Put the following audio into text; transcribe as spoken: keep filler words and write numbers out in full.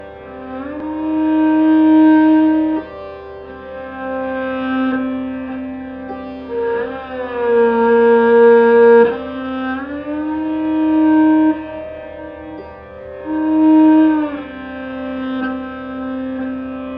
(no speech)